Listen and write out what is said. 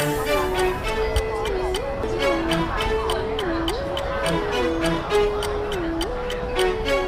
(no speech)